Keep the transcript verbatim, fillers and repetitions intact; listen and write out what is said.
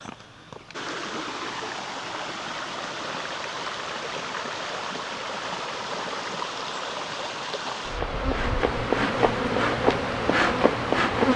(no speech)